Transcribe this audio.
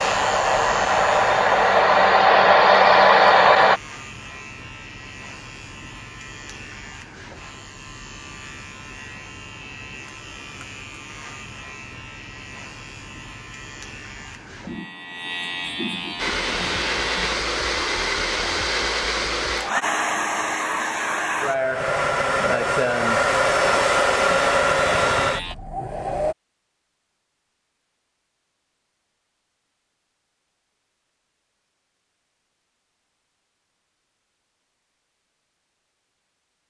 (no speech)